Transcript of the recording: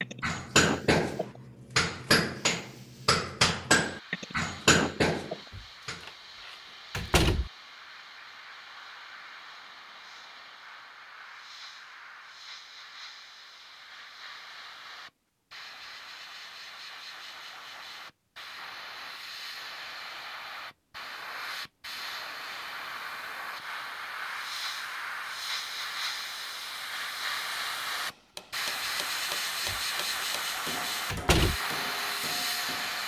(no speech)